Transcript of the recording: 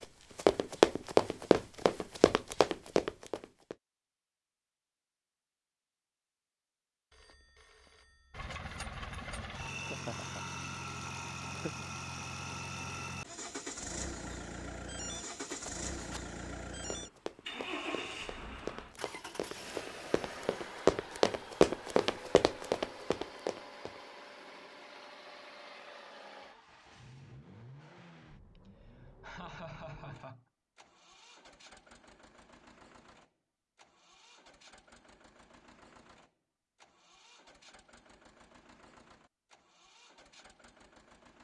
(no speech)